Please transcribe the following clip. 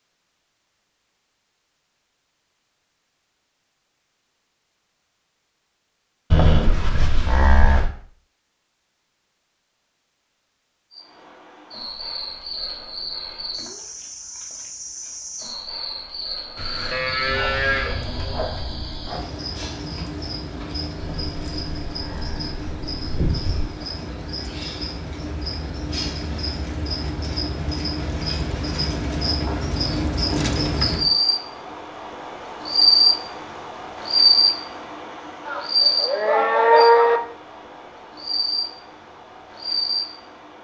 (no speech)